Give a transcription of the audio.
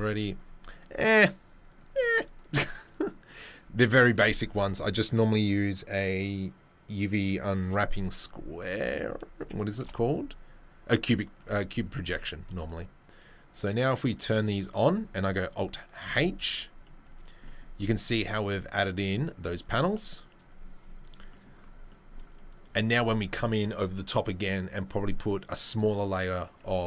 already. They're very basic ones. I just normally use a UV unwrapping square. What is it called? A cube projection normally. So now if we turn these on and I go Alt H, you can see how we've added in those panels. And now when we come in over the top again and probably put a smaller layer of